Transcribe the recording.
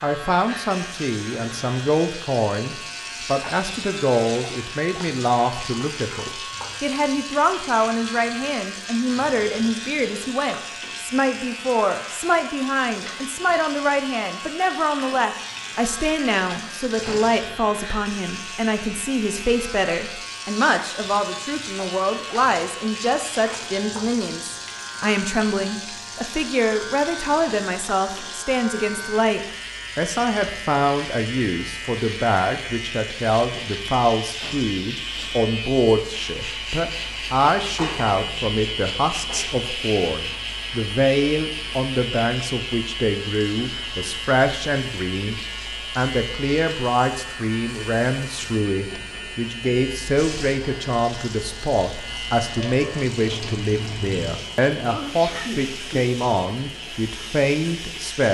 I found some tea and some gold coin, but as to the gold, it made me laugh to look at it. Yet had he Throngtrau in his right hand, and he muttered in his beard as he went, "Smite before, smite behind, and smite on the right hand, but never on the left." I stand now, so that the light falls upon him, and I can see his face better. And much of all the truth in the world lies in just such dim dominions. I am trembling. A figure, rather taller than myself, stands against the light. As I had found a use for the bag which had held the fowl's food on board ship, I shook out from it the husks of corn. The vale on the banks of which they grew was fresh and green, and a clear bright stream ran through it, which gave so great a charm to the spot as to make me wish to live there. Then a hot fit came on, with faint sweat